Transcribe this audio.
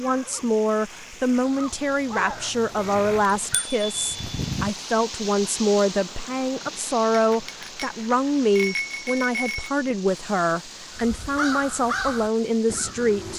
Once more, the momentary rapture of our last kiss, I felt once more the pang of sorrow that wrung me when I had parted with her and found myself alone in the street.